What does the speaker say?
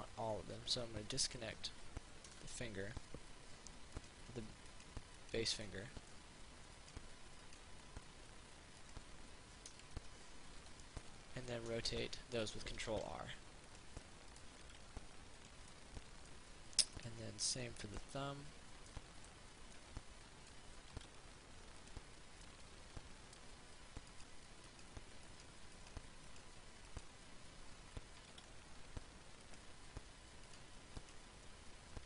want all of them. So I'm going to disconnect the finger, the base finger. And then rotate those with Control R. And then same for the thumb.